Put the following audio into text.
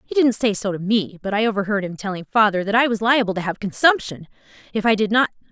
He didn't say so to me, but I overheard him telling Father that I was liable to have consumption if I did not